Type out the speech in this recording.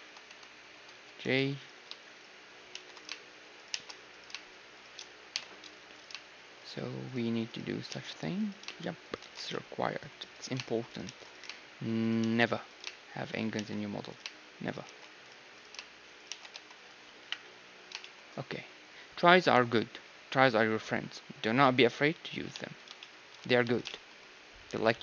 J. So we need to do such thing. Yep, it's required. It's important. Never have n-gons in your model. Never. Okay. Tries are good. Tries are your friends. Do not be afraid to use them. They are good. They like